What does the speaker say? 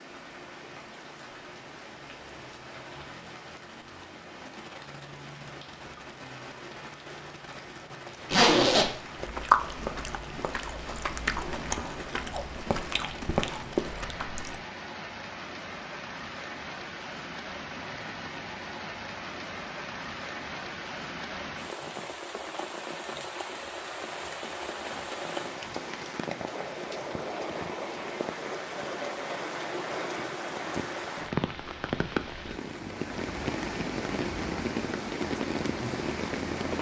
(no speech)